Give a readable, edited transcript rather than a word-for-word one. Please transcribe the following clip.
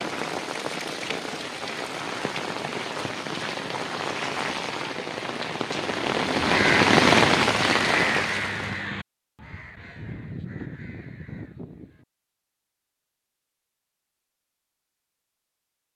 (no speech)